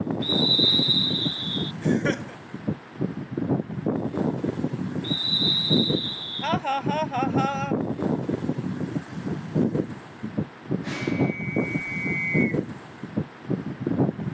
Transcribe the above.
Ha ha ha ha ha.